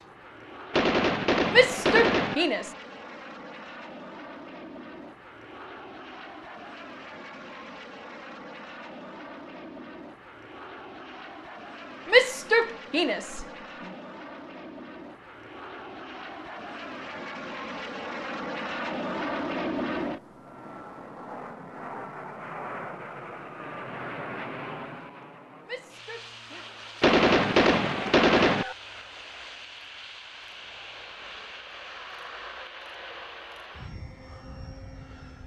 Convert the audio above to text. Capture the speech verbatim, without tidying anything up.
Mister Penis. Mister Penis.